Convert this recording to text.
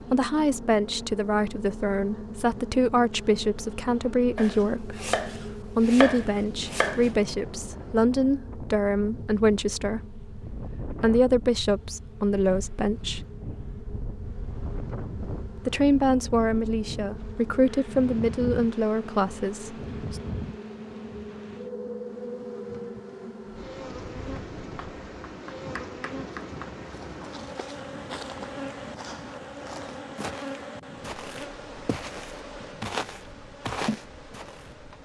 On the highest bench to the right of the throne sat the 2 archbishops of Canterbury and York. On the middle bench, 3 bishops, London, Durham and Winchester, and the other bishops on the lowest bench. The train bands were a militia, recruited from the middle and lower classes.